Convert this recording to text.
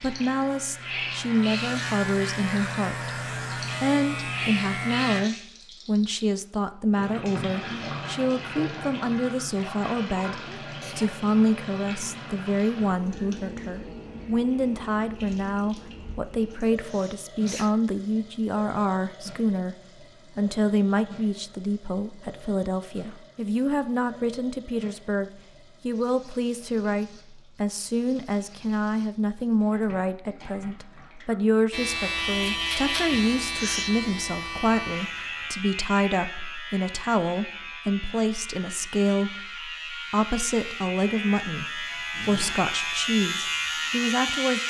but malice she never harbors in her heart, and in half an hour, when she has thought the matter over, she will creep from under the sofa or bed to fondly caress the very one who hurt her. Wind and tide were now what they prayed for to speed on the UGRR schooner until they might reach the depot at Philadelphia. If you have not written to Petersburg, you will please to write as soon as can. I have nothing more to write at present, but yours respectfully. Tucker used to submit himself quietly to be tied up in a towel and placed in a scale opposite a leg of mutton or Scotch cheese. He was afterwards